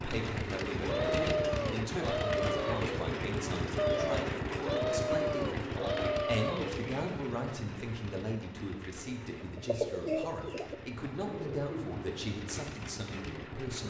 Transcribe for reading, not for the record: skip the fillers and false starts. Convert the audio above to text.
They can play with it. In turn, it responds by being signs of betrayal, display different. And if the guard were right in thinking the lady to have received it with a gesture of horror, it could not be doubtful that she had suffered some personal